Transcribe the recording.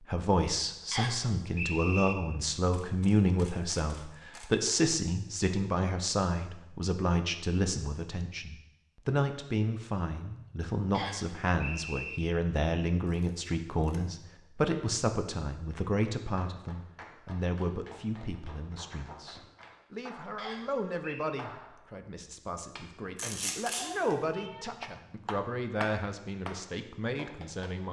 Her voice so sunk into a low and slow communing with herself that Sissy, sitting by her side, was obliged to listen with attention. The night being fine, little knots of hands were here and there lingering at street corners, but it was supper time with the greater part of them, and there were but few people in the streets. "Leave her alone, everybody!" cried Mrs. Sparsit with great energy. "Let nobody touch her!" "Grubbery, there has been a mistake made concerning my